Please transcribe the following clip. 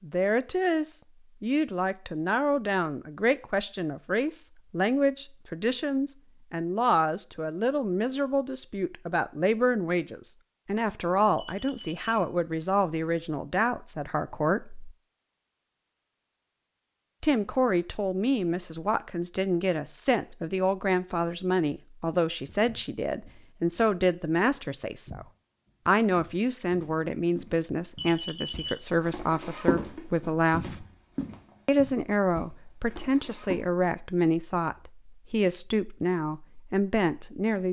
"There it is. You'd like to narrow down a great question of race, language, traditions, and laws to a little miserable dispute about labor and wages." "And after all, I don't see how it would resolve the original doubt," said Harcourt. "Tim Corey told me Mrs. Watkins didn't get a cent of the old grandfather's money, although she said she did, and so did the master say so." "I know if you send word it means business," answered the Secret Service officer with a laugh. Straight as an arrow, pretentiously erect, Minnie thought. He is stooped now, and bent nearly